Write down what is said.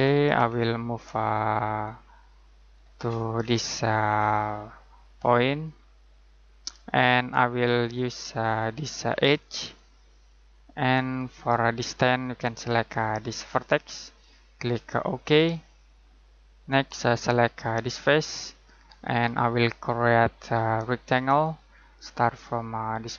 Okay, I will move to this point, and I will use this edge, and for a distance you can select this vertex, click OK. Next select this face, and I will create a rectangle, start from this